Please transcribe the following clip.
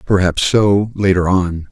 Perhaps so, later on.